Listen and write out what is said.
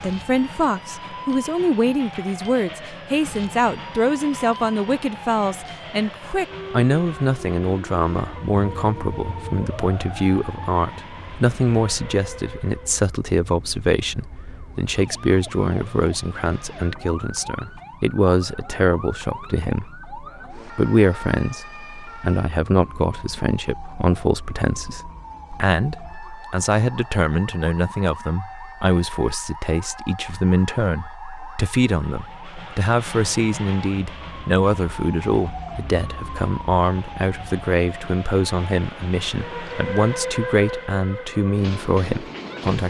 Then friend Fox, who was only waiting for these words, hastens out, throws himself on the wicked fowls, and quick... I know of nothing in all drama more incomparable from the point of view of art, nothing more suggestive in its subtlety of observation than Shakespeare's drawing of Rosencrantz and Guildenstern. It was a terrible shock to him. But we are friends, and I have not got his friendship on false pretenses. And, as I had determined to know nothing of them, I was forced to taste each of them in turn, to feed on them, to have for a season indeed no other food at all. The dead have come armed out of the grave to impose on him a mission at once too great and too mean for him. Contact